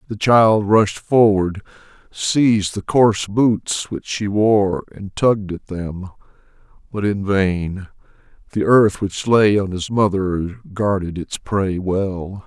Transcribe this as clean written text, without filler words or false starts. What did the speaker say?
The child rushed forward, seized the coarse boots which she wore, and tugged at them, but in vain. The earth which lay on his mother guarded its prey well.